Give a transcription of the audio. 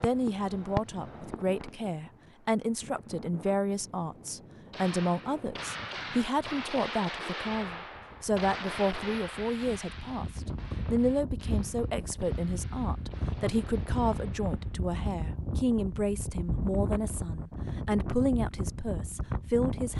Then he had him brought up with great care, and instructed in various arts, and among others, he had him taught that of the carver, so that before 3 or 4 years had passed, Danilo became so expert in his art that he could carve a joint to a hair. King embraced him more than a son, and pulling out his purse, filled his